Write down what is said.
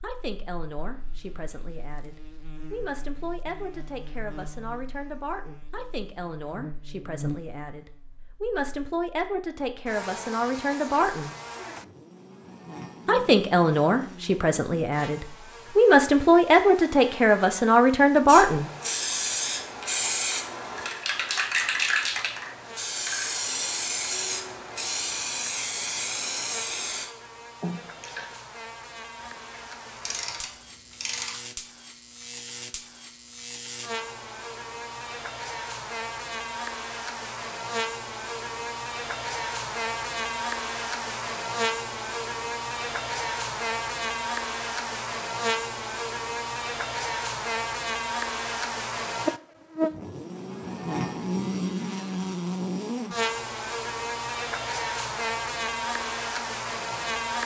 I think, Elinor," she presently added, "we must employ Edward to take care of us in our return to Barton." "I think, Elinor," she presently added, "we must employ Edward to take care of us in our return to Barton." "I think, Elinor," she presently added, "we must employ Edward to take care of us in our return to Barton."